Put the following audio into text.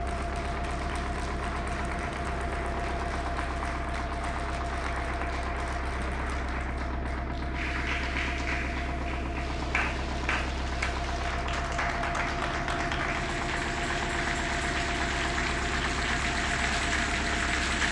(no speech)